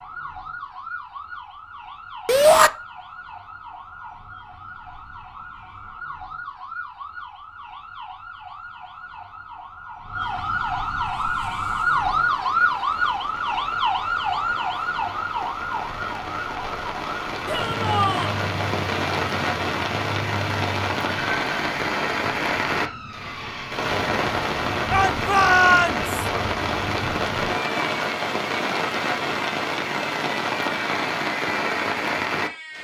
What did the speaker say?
What?